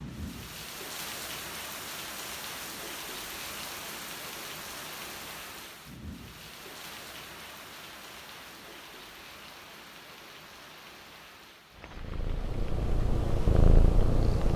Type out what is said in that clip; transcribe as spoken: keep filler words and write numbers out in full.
(no speech)